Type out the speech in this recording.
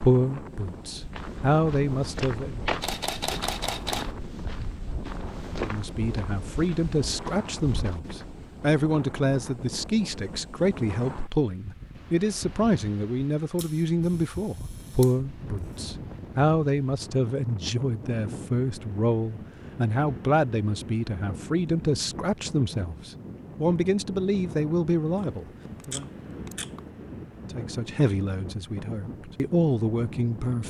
Poor boots. How they must have it must be to have freedom to scratch themselves. Everyone declares that the ski sticks greatly help pulling. It is surprising that we never thought of using them before. Poor boots. How they must have enjoyed their first roll, and how glad they must be to have freedom to scratch themselves. One begins to believe they will be reliable. Take such heavy loads as we'd hoped. All the working perfect.